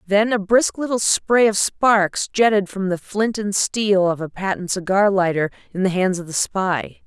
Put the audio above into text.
Then a brisk little spray of sparks jetted from the flint and steel of a patent cigar lighter in the hands of the spy.